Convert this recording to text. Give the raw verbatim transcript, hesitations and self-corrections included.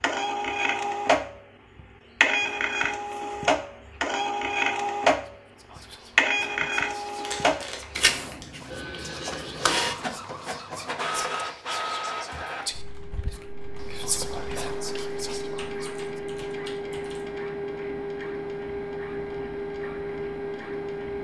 (no speech)